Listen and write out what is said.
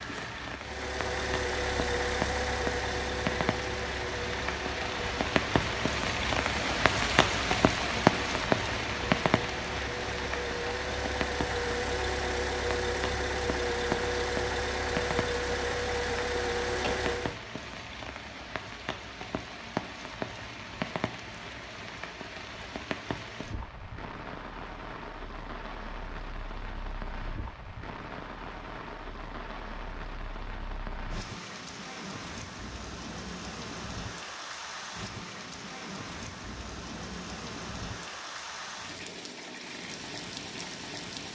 (no speech)